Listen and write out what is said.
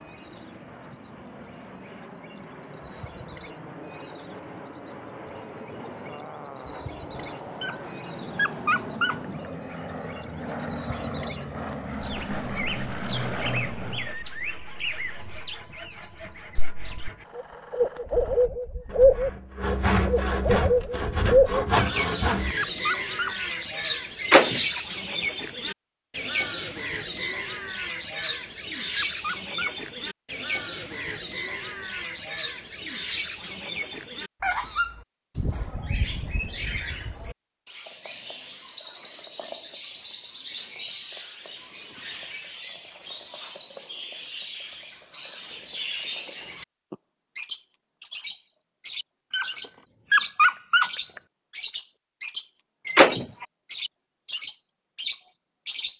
(no speech)